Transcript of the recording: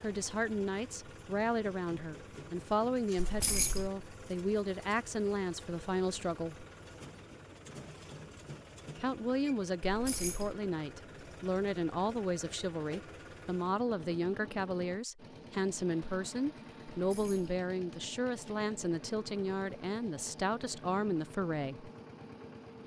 Her disheartened knights rallied around her, and following the impetuous girl, they wielded axe and lance for the final struggle. Count William was a gallant and courtly knight, learned in all the ways of chivalry, the model of the younger cavaliers, handsome in person, noble in bearing, the surest lance in the tilting yard, and the stoutest arm in the foray.